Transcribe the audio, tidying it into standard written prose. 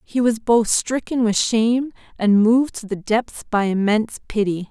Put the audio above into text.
He was both stricken with shame and moved to the depths by immense pity.